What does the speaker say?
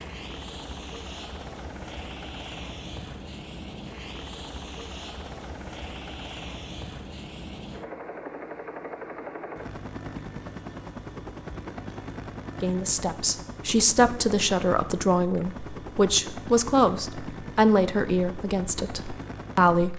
Gained the steps. She stepped to the shutter of the drawing-room, which was closed, and laid her ear against it. Ally